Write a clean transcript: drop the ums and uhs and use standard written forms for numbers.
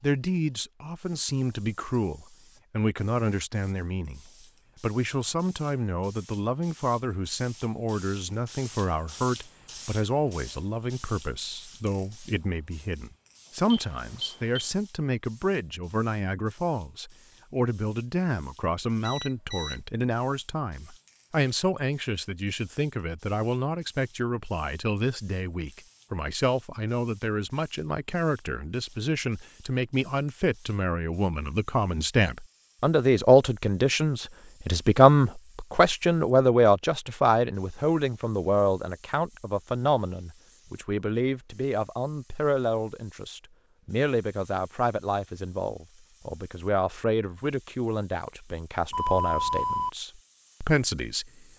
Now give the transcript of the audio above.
Their deeds often seem to be cruel, and we cannot understand their meaning. But we shall sometime know that the loving Father who sent them orders nothing for our hurt, but has always a loving purpose, though it may be hidden. Sometimes they are sent to make a bridge over Niagara Falls, or to build a dam across a mountain torrent in an hour's time. I am so anxious that you should think of it that I will not expect your reply till this day week. For myself, I know that there is much in my character and disposition to make me unfit to marry a woman of the common stamp. Under these altered conditions, it has become a question whether we are justified in withholding from the world an account of a phenomenon which we believe to be of unparalleled interest, merely because our private life is involved, or because we are afraid of ridicule and doubt being cast upon our statements. Pensides,